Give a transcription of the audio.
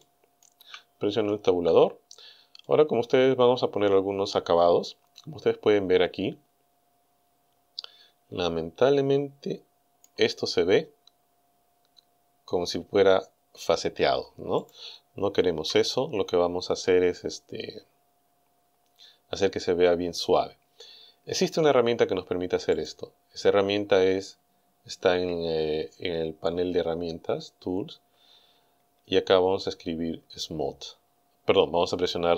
Presiono el tabulador. Ahora, como ustedes, vamos a poner algunos acabados. Como ustedes pueden ver aquí, lamentablemente esto se ve como si fuera faceteado, ¿no? No queremos eso. Lo que vamos a hacer es hacer que se vea bien suave. Existe una herramienta que nos permite hacer esto. Esa herramienta está en el panel de herramientas, Tools, y acá vamos a escribir Smooth. Perdón, vamos a presionar